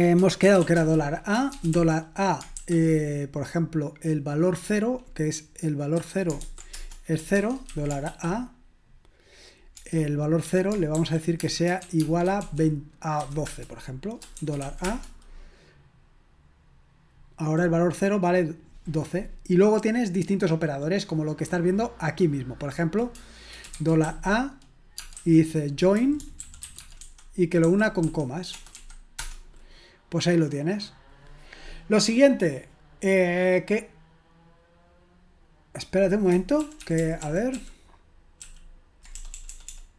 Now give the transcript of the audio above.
Hemos quedado que era dólar A, por ejemplo, el valor 0, que es el valor 0 es 0, dólar A, el valor 0 le vamos a decir que sea igual a 12, por ejemplo, dólar A. Ahora el valor 0 vale 12. Y luego tienes distintos operadores, como lo que estás viendo aquí mismo. Por ejemplo, dólar A y dice join y que lo una con comas. Pues ahí lo tienes. Lo siguiente, espérate un momento, que a ver.